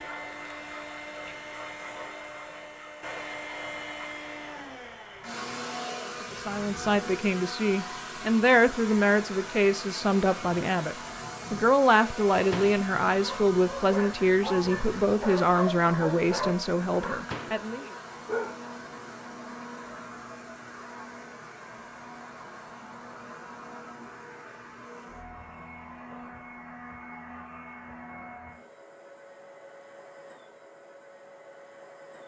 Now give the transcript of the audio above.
The silent sight they came to see, and there, through the merits of the case as summed up by the Abbot. The girl laughed delightedly, and her eyes filled with pleasant tears as he put both his arms round her waist and so held her. At least.